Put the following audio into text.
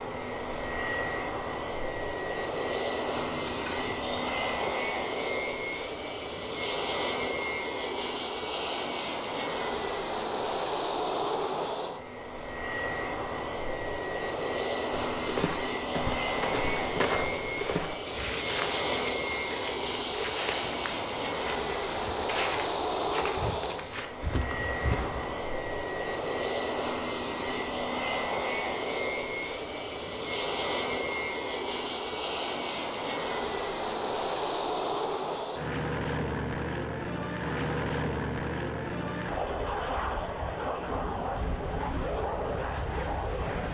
(no speech)